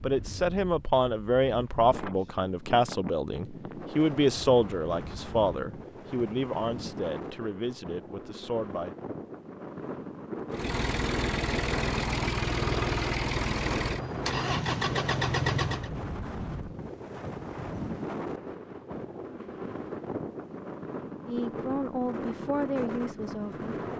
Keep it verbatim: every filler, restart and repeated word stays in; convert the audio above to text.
but it set him upon a very unprofitable kind of castle-building. He would be a soldier, like his father. He would leave Arnstead to revisit it with the sword by He grown old before their youth was over.